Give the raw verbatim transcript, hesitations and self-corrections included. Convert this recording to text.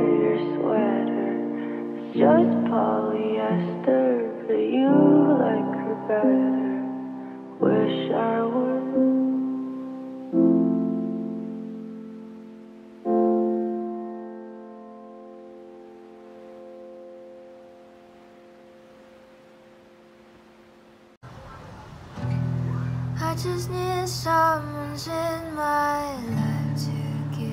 Your sweater is just polyester, but you like her better. Wish I would. I just need someone's in my life to